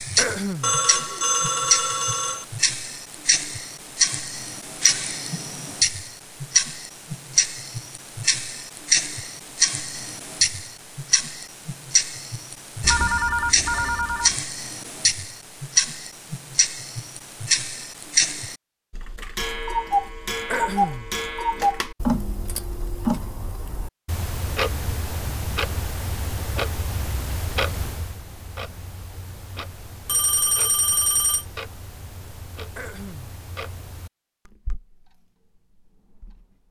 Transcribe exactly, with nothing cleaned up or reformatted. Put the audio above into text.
(no speech)